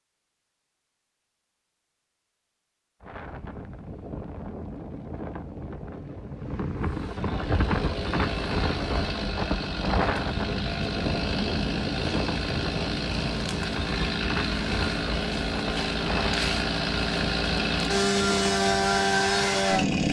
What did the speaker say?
(no speech)